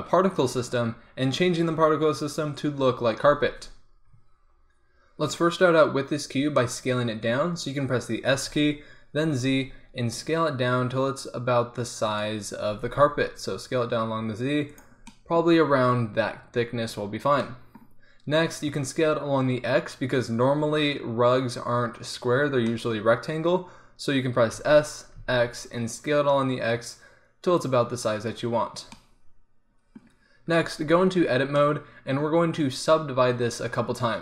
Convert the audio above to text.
particle system and changing the particle system to look like carpet. Let's first start out with this cube by scaling it down. So you can press the S key, then Z, and scale it down till it's about the size of the carpet. So scale it down along the Z, probably around that thickness will be fine. Next, you can scale it along the X because normally rugs aren't square, they're usually rectangle. So you can press S, X, and scale it along the X till it's about the size that you want. Next, go into edit mode, and we're going to subdivide this a couple times.